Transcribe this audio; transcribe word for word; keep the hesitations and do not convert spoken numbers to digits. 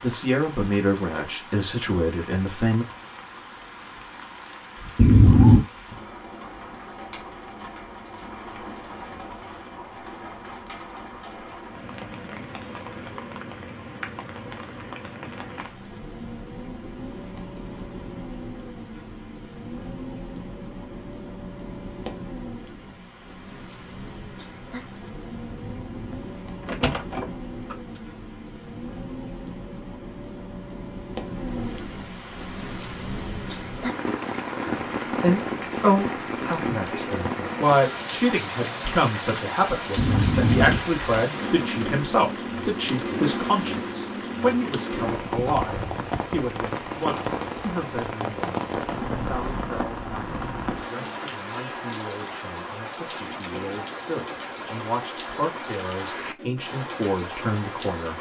The Sierra Bonita ranch is situated in the famous And oh, how can I explain it? But cheating had become such a habit with him that he actually tried to cheat himself, to cheat his conscience. When he was telling a lie, he would wake Fleming in her bedroom door, and Sally Carrol Packard rested a nineteen-year-old chum on a fifty-two-year-old sill and watched Clark Darrow's ancient Ford turn the corner